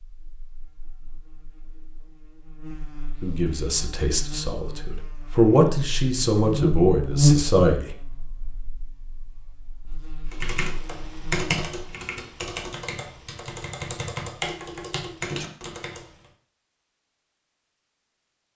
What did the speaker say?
who gives us a taste of solitude. For what does she so much avoid is society.